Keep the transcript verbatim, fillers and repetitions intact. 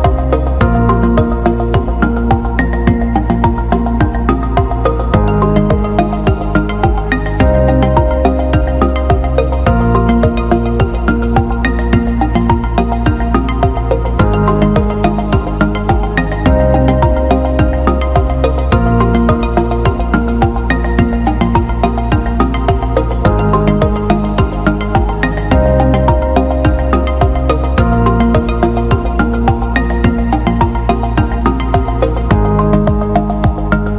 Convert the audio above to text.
(no speech)